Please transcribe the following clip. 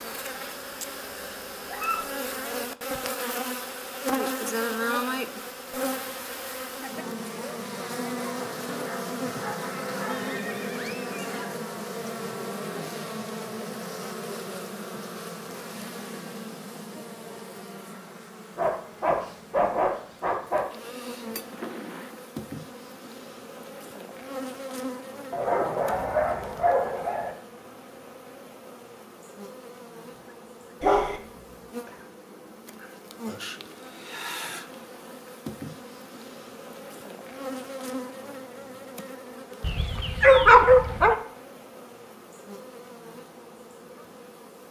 Is that a Maronite?